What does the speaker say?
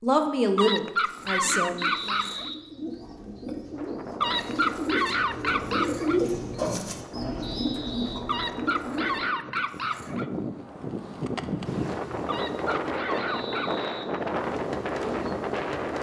Love me a little, I said.